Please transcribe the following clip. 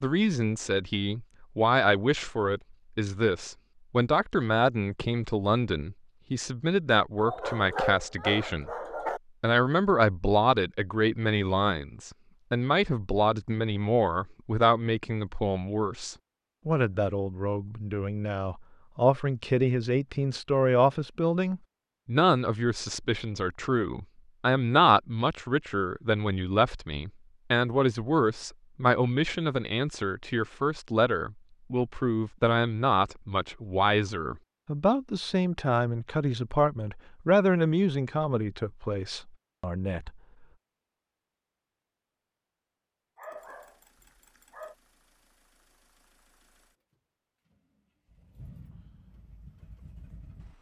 "The reason," said he, "why I wish for it is this. When Dr. Madden came to London, he submitted that work to my castigation, and I remember I blotted a great many lines, and might have blotted many more, without making the poem worse." What had that old rogue been doing now? Offering Kitty his 18-story office building? "None of your suspicions are true. I am not much richer than when you left me, and what is worse, my omission of an answer to your first letter will prove that I am not much wiser." About the same time in Cutty's apartment, rather an amusing comedy took place. Arnett.